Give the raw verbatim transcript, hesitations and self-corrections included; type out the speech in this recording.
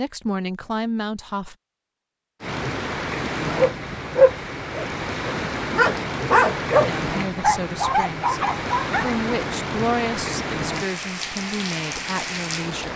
Next morning climb Mount Hoffman. Near the Soda Springs, from which glorious excursions can be made at your leisure.